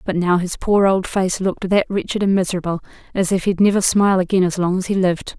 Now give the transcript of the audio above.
but now his poor old face looked that wretched and miserable, as if he'd never smile again as long as he lived.